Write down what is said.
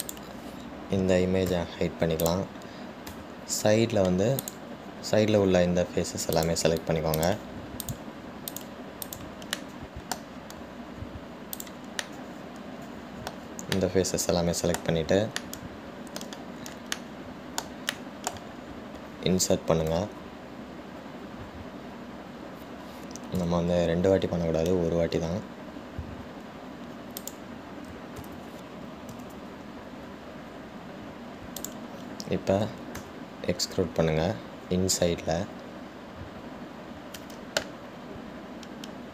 இந்த இமேஜை ஹைட் பண்ணிக்கலாம். சைடில் உள்ள இந்த ஃபேஸஸ் எல்லாமே செலக்ட் பண்ணிக்கோங்க. இந்த ஃபேஸஸ் எல்லாமே செலக்ட் பண்ணிவிட்டு இன்சர்ட் பண்ணுங்கள். நம்ம வந்து 2 வாட்டி பண்ணக்கூடாது, 1 வாட்டி தான். இப்போ எக்ஸ்க்ரூட் பண்ணுங்கள் இன்சைடில்.